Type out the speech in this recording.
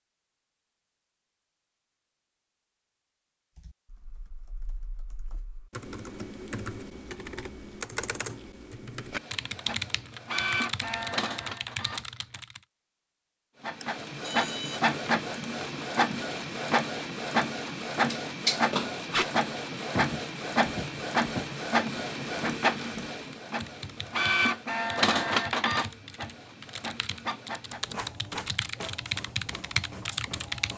(no speech)